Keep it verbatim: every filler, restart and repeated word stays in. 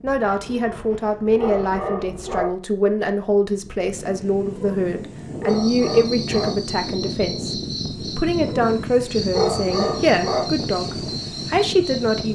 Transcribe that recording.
No doubt he had fought out many a life and death struggle to win and hold his place as lord of the herd, and knew every trick of attack and defense. Putting it down close to her and saying, "Here, good dog," as she did not even